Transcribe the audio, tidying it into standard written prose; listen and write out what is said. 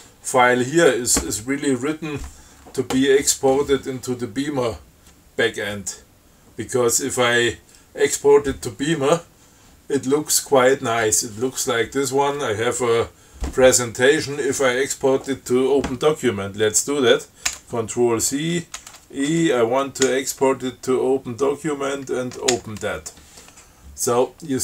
file here is really written to be exported into the Beamer backend, because if I export it to Beamer, it looks quite nice. It looks like this one. I have a presentation. If I export it to Open Document, let's do that. Control C, E, I want to export it to Open Document and open that. So you